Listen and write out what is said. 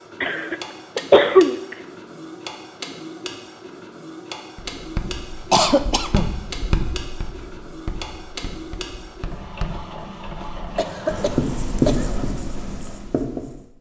(no speech)